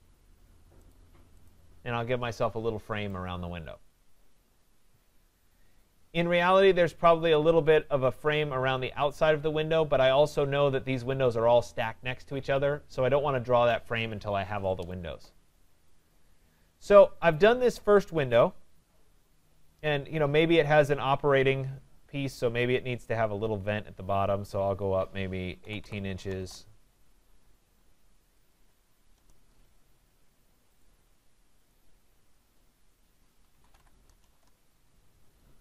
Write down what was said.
And I'll give myself a little frame around the window. In reality, there's probably a little bit of a frame around the outside of the window, but I also know that these windows are all stacked next to each other, so I don't want to draw that frame until I have all the windows. So I've done this first window, and maybe it has an operating piece, so maybe it needs to have a little vent at the bottom, so I'll go up maybe 18 inches.